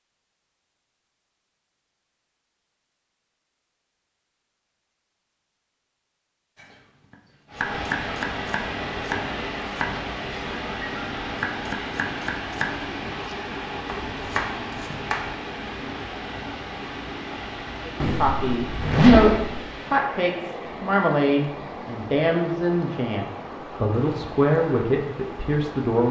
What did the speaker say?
Coffee, milk, hotcakes, marmalade, and damson jam. The little square wicket that pierced the door